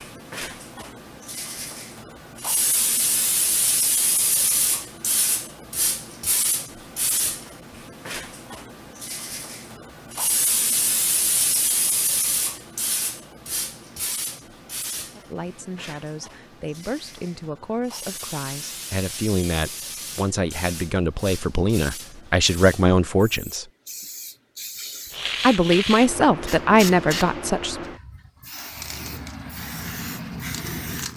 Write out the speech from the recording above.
Lights and shadows, they burst into a chorus of cries. I had a feeling that once I had begun to play for Polina, I should wreck my own fortunes. I believe myself that I never got such